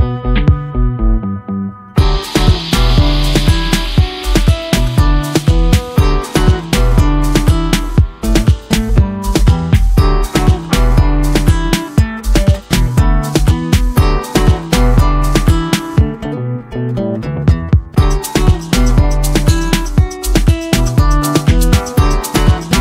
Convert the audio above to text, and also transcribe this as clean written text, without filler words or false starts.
(no speech)